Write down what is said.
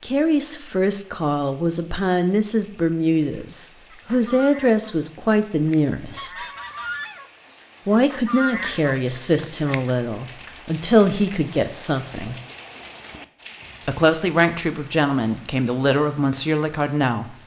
Carrie's first call was upon Mrs. Bermudez, whose address was quite the nearest. Why could not Carrie assist him a little, until he could get something? A closely ranked troop of gentlemen came the litter of Monsieur le Cardinal,